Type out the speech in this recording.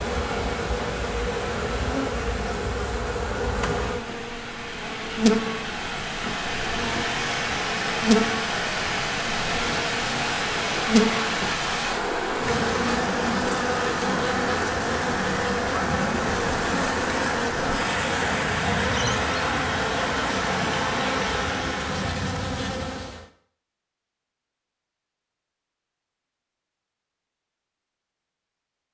(no speech)